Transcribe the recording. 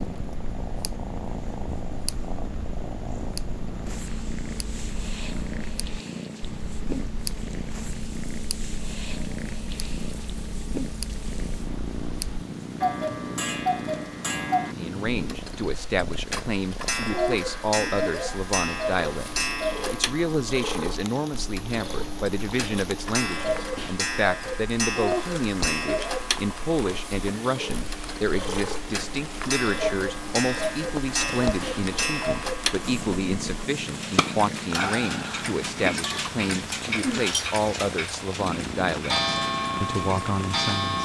To establish a claim to replace all other Slavonic dialects. Its realization is enormously hampered by the division of its languages and the fact that in the Bohemian language, in Polish and in Russian, there exist distinct literatures almost equally splendid in achievement, but equally insufficient in quantity and range to establish a claim to replace all other Slavonic dialects. And to walk on in silence.